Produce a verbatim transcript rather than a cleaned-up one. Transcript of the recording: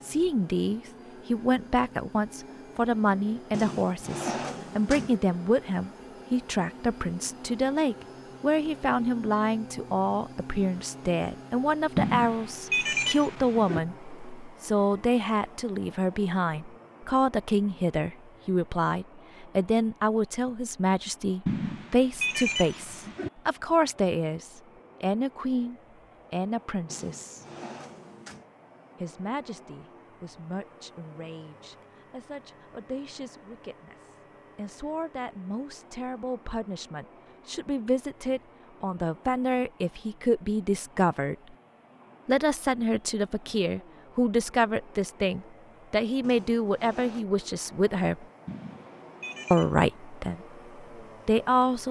Seeing this, he went back at once for the money and the horses, and bringing them with him, he tracked the prince to the lake, where he found him lying to all appearance dead, and one of the arrows killed the woman, so they had to leave her behind. "Call the king hither," he replied, "and then I will tell his majesty face to face." Of course there is, and a queen and a princess. His majesty was much enraged at such audacious wickedness, and swore that most terrible punishment should be visited on the offender if he could be discovered. "Let us send her to the fakir who discovered this thing, that he may do whatever he wishes with her." All right then. They also